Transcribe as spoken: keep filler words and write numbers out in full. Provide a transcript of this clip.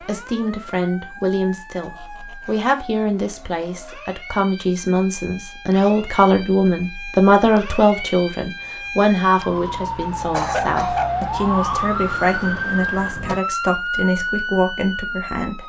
Esteemed friend William Still, we have here in this place, at Comegys Munson's, an old coloured woman, the mother of twelve children, one half of which has been sold south. Jean was terribly frightened, and at last Caddock stopped in his quick walk and took her hand.